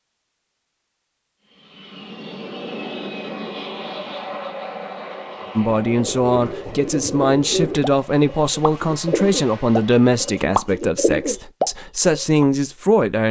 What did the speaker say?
body and so on, gets its mind shifted off any possible concentration upon the domestic aspect of sex. Such things is Freud